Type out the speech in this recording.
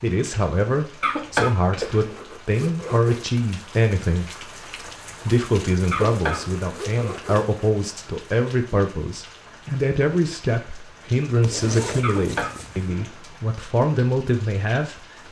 It is, however, so hard to attain or achieve anything. Difficulties and troubles without end are opposed to every purpose, and at every step hindrances accumulate. Maybe what form the motive may have,